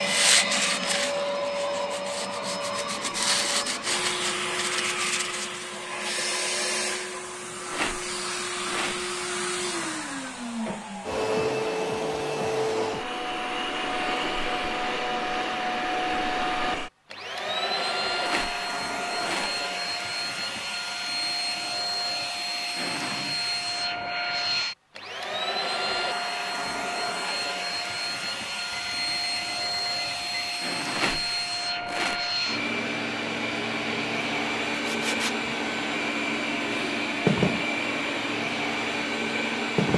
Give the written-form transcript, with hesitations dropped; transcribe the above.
(no speech)